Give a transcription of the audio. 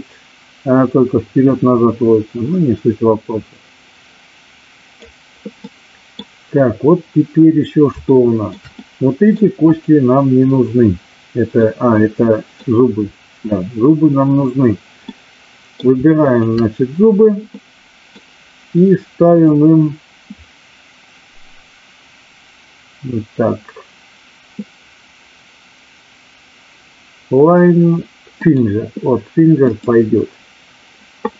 Она только вперед-назад водится. Ну, не суть вопроса. Так, вот теперь еще что у нас. Вот эти кости нам не нужны. Это зубы. Да, зубы нам нужны. Выбираем, значит, зубы и ставим им вот так. Line finger. Вот finger пойдет.